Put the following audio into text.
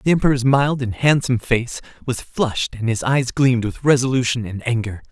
The Emperor's mild and handsome face was flushed, and his eyes gleamed with resolution and anger.